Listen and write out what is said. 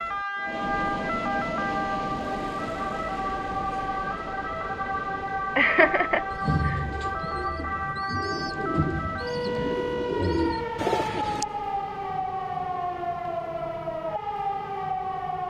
(no speech)